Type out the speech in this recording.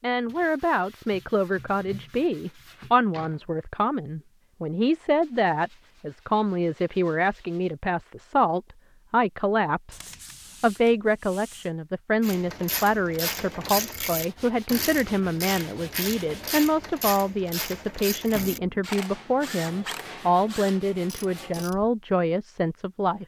And whereabouts may Clover Cottage be? On Wandsworth Common. When he said that, as calmly as if he were asking me to pass the salt, I collapsed. A vague recollection of the friendliness and flattery of Sir Pahaldskoy, who had considered him a man that was needed, and most of all the anticipation of the interview before him, all blended into a general joyous sense of life.